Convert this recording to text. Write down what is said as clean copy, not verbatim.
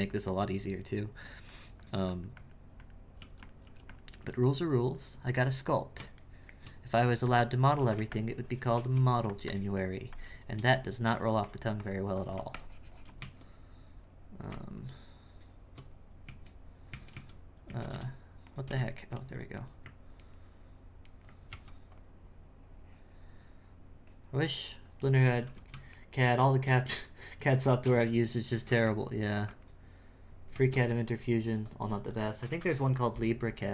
make this a lot easier too. But rules are rules. I got a sculpt. If I was allowed to model everything, it would be called Model January, and that does not roll off the tongue very well at all. What the heck? Oh, there we go. I wish Blender had CAD. All the CAD software I've used is just terrible. Yeah. FreeCAD and Interfusion, all not the best. I think there's one called LibreCAD.